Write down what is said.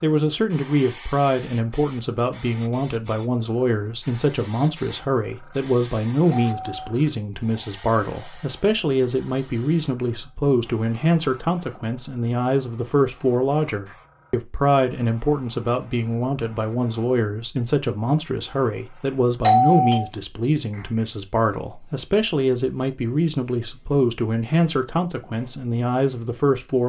There was a certain degree of pride and importance about being wanted by one's lawyers in such a monstrous hurry that was by no means displeasing to Mrs. Bartle, especially as it might be reasonably supposed to enhance her consequence in the eyes of the first-floor lodger. Of pride and importance about being wanted by one's lawyers in such a monstrous hurry that was by no means displeasing to Mrs. Bartle, especially as it might be reasonably supposed to enhance her consequence in the eyes of the first-floor